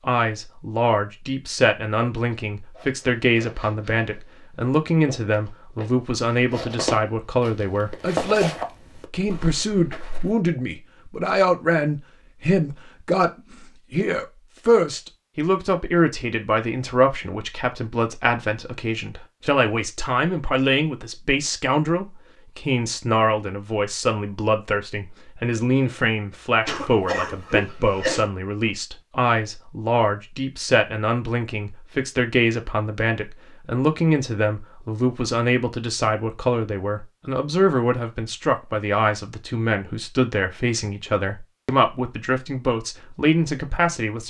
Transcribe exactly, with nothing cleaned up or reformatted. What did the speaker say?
Eyes, large, deep-set, and unblinking, fixed their gaze upon the bandit, and looking into them, Leloup was unable to decide what color they were. I fled. Cain pursued, wounded me, but I outran him, got here first. He looked up irritated by the interruption which Captain Blood's advent occasioned. Shall I waste time in parleying with this base scoundrel? Cain snarled in a voice suddenly bloodthirsty, and his lean frame flashed forward like a bent bow suddenly released. Eyes, large, deep-set, and unblinking, fixed their gaze upon the bandit, and looking into them, Leloup was unable to decide what color they were. An observer would have been struck by the eyes of the two men who stood there facing each other. Came up with the drifting boats laden to capacity with